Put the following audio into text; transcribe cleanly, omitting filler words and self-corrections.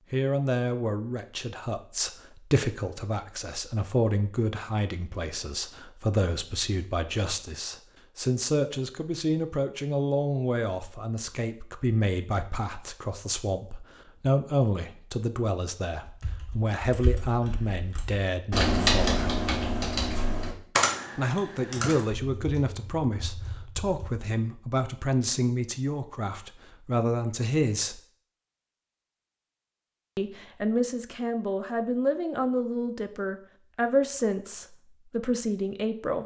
Here and there were wretched huts, difficult of access and affording good hiding places for those pursued by justice, since searchers could be seen approaching a long way off and escape could be made by paths across the swamp, known only to the dwellers there, and where heavily armed men dared not follow. And I hope that you will, as you were good enough to promise, talk with him about apprenticing me to your craft rather than to his. And Mrs. Campbell had been living on the Little Dipper ever since the preceding April.